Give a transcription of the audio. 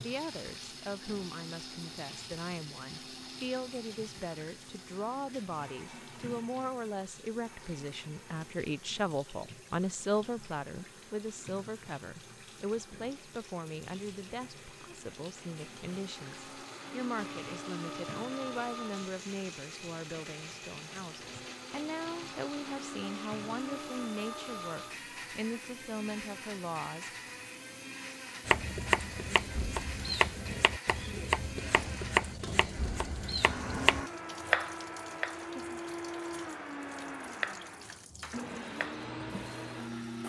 The others, of whom I must confess that I am one, feel that it is better to draw the body to a more or less erect position after each shovelful. On a silver platter with a silver cover, it was placed before me under the best possible scenic conditions. Your market is limited only by the number of neighbors who are building stone houses. And now that we have seen how wonderfully nature works in the fulfillment of her laws,